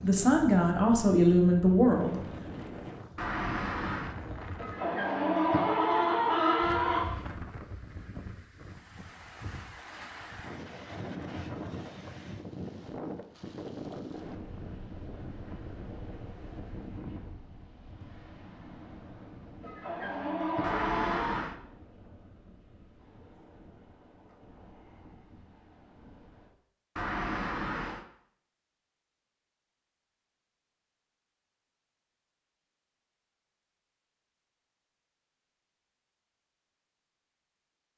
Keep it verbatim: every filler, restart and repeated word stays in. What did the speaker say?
The sun god also illumined the world.